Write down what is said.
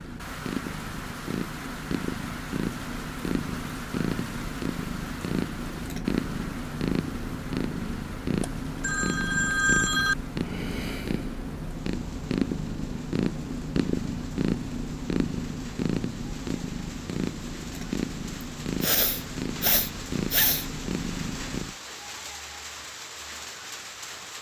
(no speech)